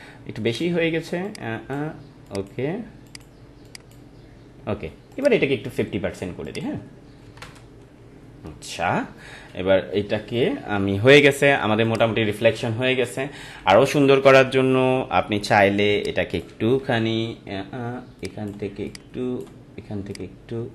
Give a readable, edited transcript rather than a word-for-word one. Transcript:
একটু বেশি হয়ে গেছে। ওকে ওকে, এবার এটাকে একটু 50% করে দিই। হ্যাঁ আচ্ছা, এবার এটাকে আমি হয়ে গেছে, আমাদের মোটামুটি রিফ্লেকশন হয়ে গেছে। আরও সুন্দর করার জন্য আপনি চাইলে এটাকে একটুখানি এখান থেকে একটু